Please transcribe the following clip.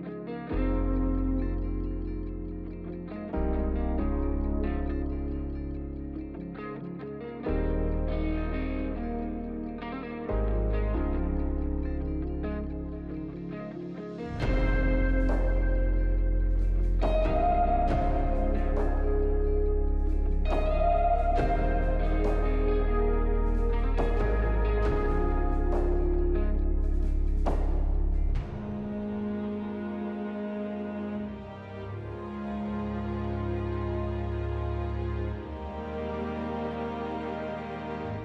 (no speech)